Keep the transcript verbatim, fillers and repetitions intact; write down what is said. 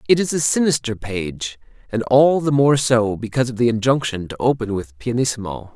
It is a sinister page, and all the more so because of the injunction to open with pianissimo.